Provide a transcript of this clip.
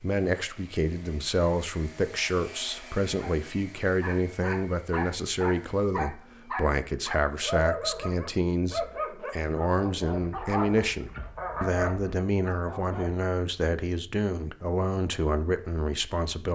Men extricated themselves from thick shirts. Presently few carried anything but their necessary clothing, blankets, haversacks, canteens, and arms and ammunition. Then the demeanor of one who knows that he is doomed alone to unwritten responsibility.